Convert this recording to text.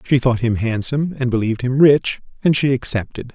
She thought him handsome and believed him rich, and she accepted.